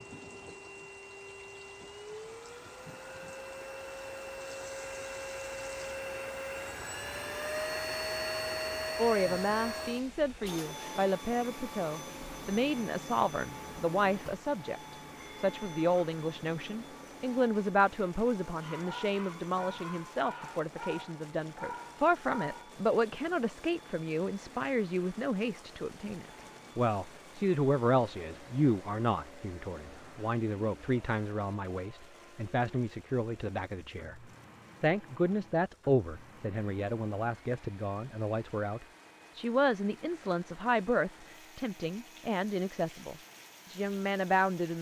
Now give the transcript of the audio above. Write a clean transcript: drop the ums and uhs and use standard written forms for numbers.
Story of a mass being said for you by Le Père Pitot. The maiden a sovereign, the wife a subject. Such was the old English notion. England was about to impose upon him the shame of demolishing himself the fortifications of Dunkirk. Far from it, but what cannot escape from you inspires you with no haste to obtain it. Well, see that whoever else is, you are not, he retorted, winding the rope 3 times around my waist and fastening me securely to the back of the chair. Thank goodness that's over, said Henrietta when the last guest had gone and the lights were out. She was, in the insolence of high birth, tempting and inaccessible. The young man abounded in